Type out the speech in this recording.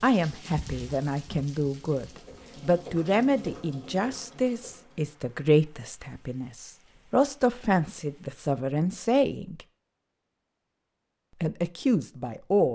I am happy when I can do good, but to remedy injustice is the greatest happiness. Rostov fancied the sovereign saying, and accused by all